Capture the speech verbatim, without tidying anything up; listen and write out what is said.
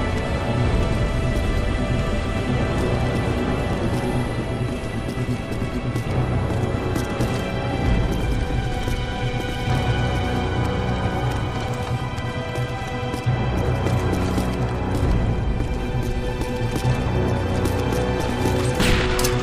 (no speech)